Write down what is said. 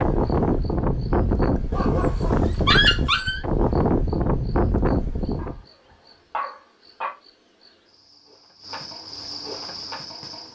(no speech)